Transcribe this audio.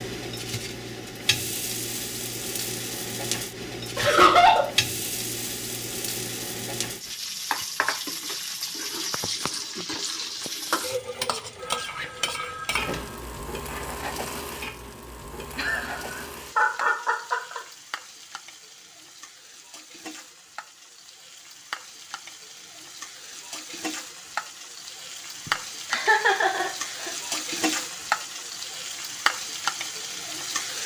(no speech)